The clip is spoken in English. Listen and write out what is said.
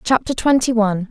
Chapter 21.